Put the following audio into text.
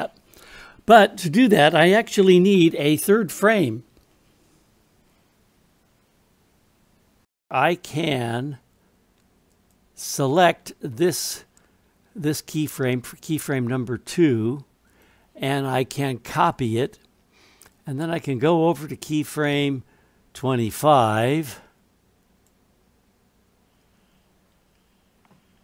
But to do that, I actually need a third frame. I can select this keyframe for keyframe number 2, and I can copy it, and then I can go over to keyframe 25,